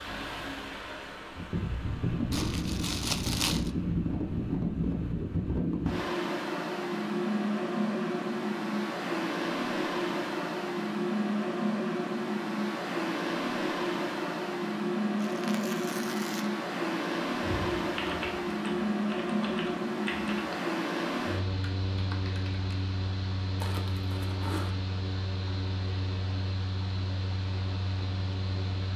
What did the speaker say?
(no speech)